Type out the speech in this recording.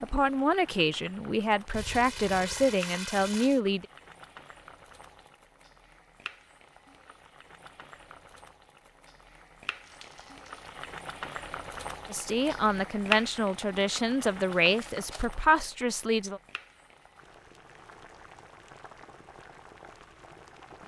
Upon one occasion, we had protracted our sitting until nearly... on the conventional traditions of the Wraith is preposterously...